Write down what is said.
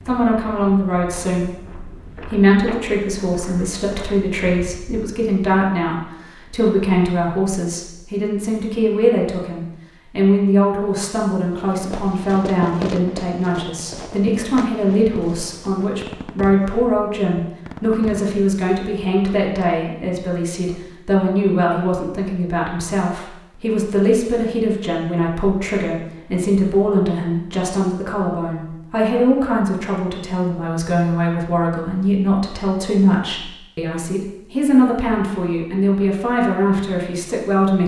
Someone will come along the road soon. He mounted the trooper's horse and we slipped through the trees. It was getting dark now, till we came to our horses. He didn't seem to care where they took him, and when the old horse stumbled and close upon fell down, he didn't take notice. The next one had a led horse, on which rode poor old Jim, looking as if he was going to be hanged that day, as Billy said, though I knew well he wasn't thinking about himself. He was the least bit ahead of Jim when I pulled trigger and sent a ball into him just under the collarbone. I had all kinds of trouble to tell them I was going away with Warrigal, and yet not to tell too much. I said, "Here's another £1 for you, and there'll be a £5 after if you stick well to me."